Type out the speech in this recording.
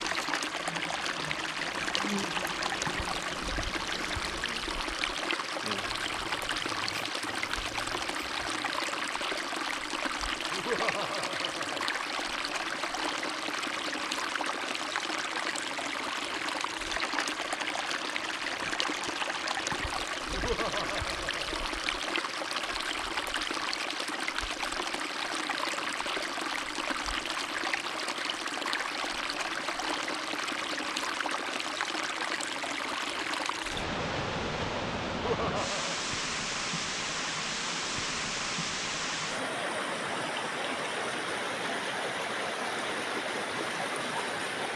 (no speech)